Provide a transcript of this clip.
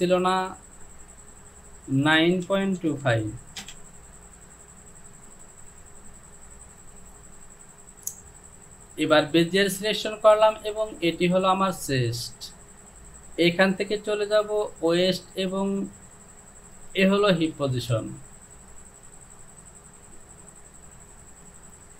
ছিল না 9.25 এবার বেজিয়ার সিলেকশন করলাম এবং এটি হলো আমার চেস্ট এখান থেকে চলে যাব ওয়েস্ট এবং এ হলো হিপ পজিশন